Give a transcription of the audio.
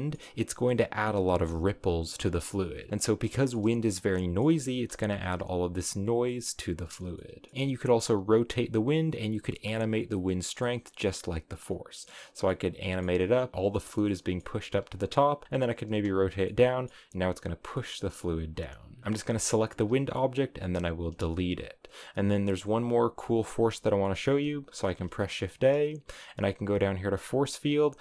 it's going to add a lot of ripples to the fluid. And so because wind is very noisy, it's going to add all of this noise to the fluid. And you could also rotate the wind, and you could animate the wind strength just like the force. So I could animate it up, all the fluid is being pushed up to the top, and then I could maybe rotate it down, and now it's going to push the fluid down. I'm just going to select the wind object, and then I will delete it. And then there's one more cool force that I want to show you, so I can press Shift A, and I can go down here to force field,